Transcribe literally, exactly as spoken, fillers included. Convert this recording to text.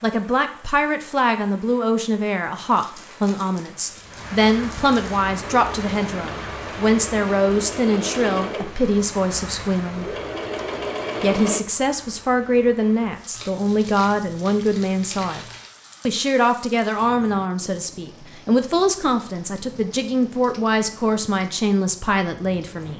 Like a black pirate flag on the blue ocean of air, a hawk hung ominous. Then, plummet-wise, dropped to the hedgerow, whence there rose, thin and shrill, a piteous voice of squealing. Yet his success was far greater than Nat's, though only God and one good man saw it. We sheered off together, arm in arm, so to speak, and with fullest confidence I took the jigging thwartwise course my chainless pilot laid for me.